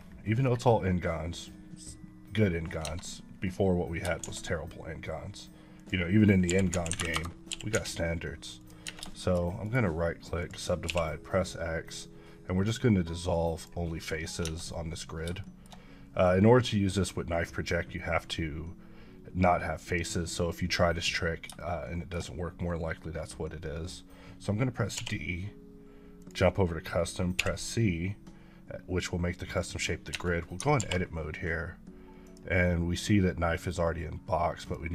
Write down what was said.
Even though it's all Ingons, good Ingons. Before, what we had was terrible Ingons. You know, even in the Ingon game, we got standards. So I'm going to right-click, subdivide, press X, and we're just going to dissolve only faces on this grid. In order to use this with Knife Project, you have to not have faces. So if you try this trick and it doesn't work, more likely that's what it is. So I'm going to press D, jump over to Custom, press C, which will make the custom shape the grid. We'll go in edit mode here, and we see that Knife is already in box, but we